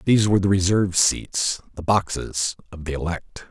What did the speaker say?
These were the reserved seats, the boxes of the elect.